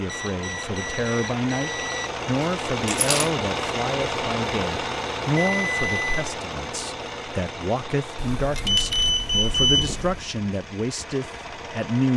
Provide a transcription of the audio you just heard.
Be afraid for the terror by night, nor for the arrow that flieth by day, nor for the pestilence that walketh in darkness, nor for the destruction that wasteth at noon.